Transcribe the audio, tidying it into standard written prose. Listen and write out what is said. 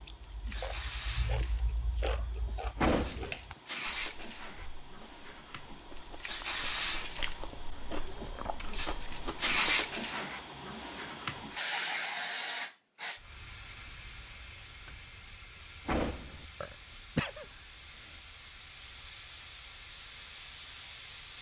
(no speech)